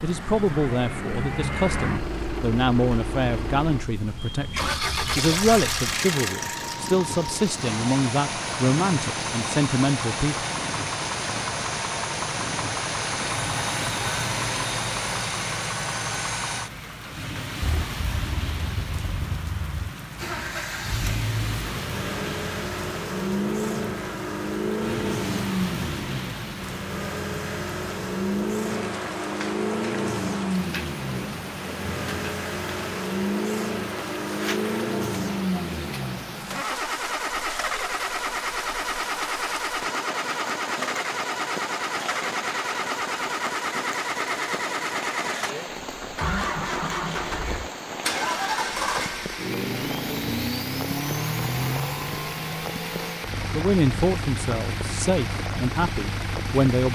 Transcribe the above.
It is probable, therefore, that this custom, though now more an affair of gallantry than of protection, is a relic of chivalry, still subsisting among that romantic and sentimental people. The women thought themselves safe and happy when they